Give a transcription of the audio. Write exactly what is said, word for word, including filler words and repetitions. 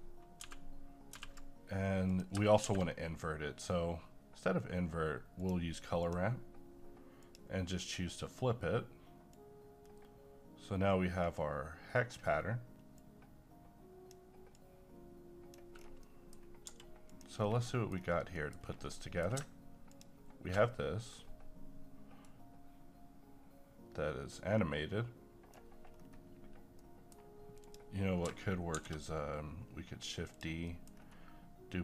And we also want to invert it. So instead of invert, we'll use color ramp and just choose to flip it. So now we have our hex pattern. So let's see what we got here to put this together. We have this that is animated. You know what could work is um, we could shift D, do